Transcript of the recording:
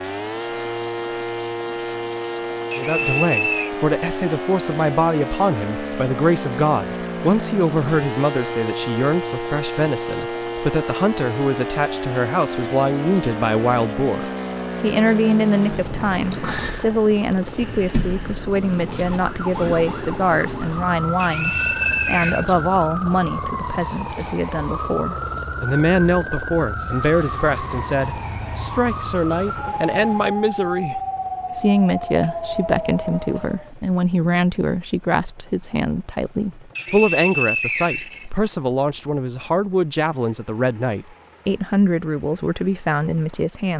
Without delay, for to essay the force of my body upon him by the grace of God. Once he overheard his mother say that she yearned for fresh venison, but that the hunter who was attached to her house was lying wounded by a wild boar. He intervened in the nick of time, civilly and obsequiously persuading Mitya not to give away cigars and Rhine wine, and, above all, money to the peasants as he had done before. And the man knelt before him and bared his breast and said, "Strike, Sir Knight, and end my misery." Seeing Mitya, she beckoned him to her, and when he ran to her, she grasped his hand tightly. Full of anger at the sight, Percival launched one of his hardwood javelins at the Red Knight. 800 rubles were to be found in Mitya's hand.